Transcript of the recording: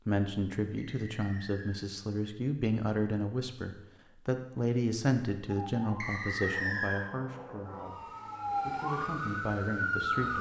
mentioned tribute to the charms of Mrs. Sliderskew being uttered in a whisper, that lady assented to the general proposition by a harsh growl, which was accompanied by a ring at the street